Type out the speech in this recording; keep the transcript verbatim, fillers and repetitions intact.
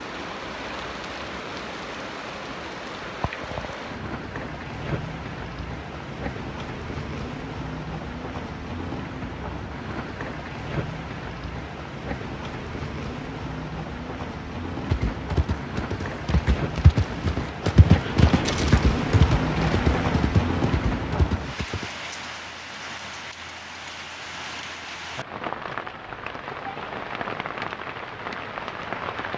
(no speech)